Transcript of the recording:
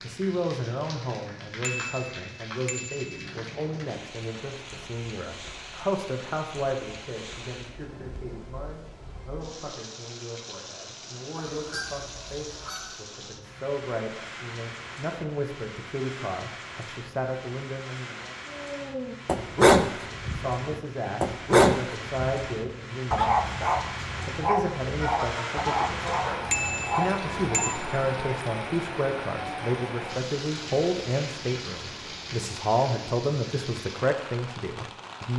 To see Rose in her own home, and Rose's husband, and Rose's baby, was only next in interest to seeing Europe. A host of half-lively kids began to peer through Katie's mind. A little pucker came to her forehead, and the warm look across her face was so bright, nothing whispered to Katie Carr as she sat at the window and saw Mrs. Ash, at the side gate, and but the visit had any special significance for her. He now proceeded to prepare a case on 2 square cards, labeled respectively hold and stateroom. Mrs. Hall had told them that this was the correct thing to do.